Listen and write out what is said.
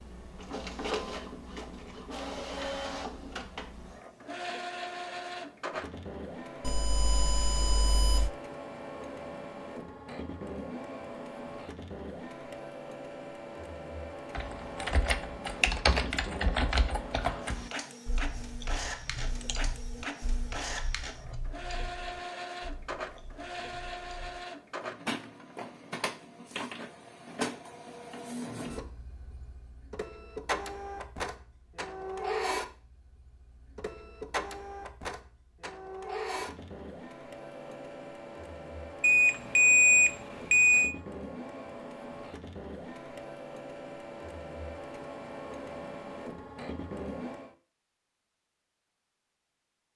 (no speech)